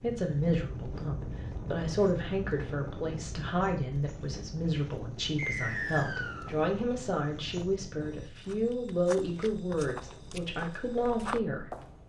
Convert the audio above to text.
It's a miserable dump, but I sort of hankered for a place to hide in that was as miserable and cheap as I felt. Drawing him aside, she whispered a few low, eager words which I could not hear.